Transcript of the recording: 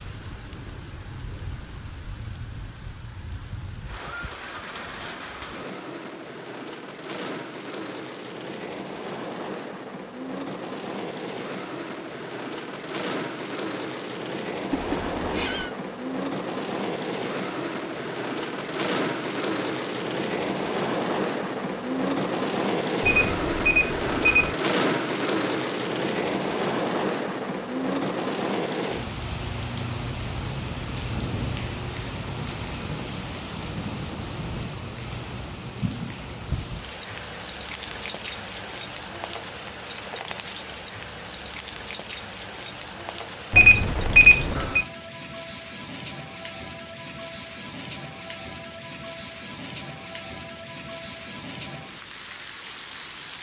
(no speech)